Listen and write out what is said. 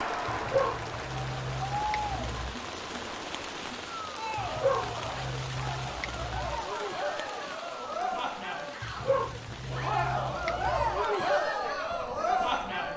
(no speech)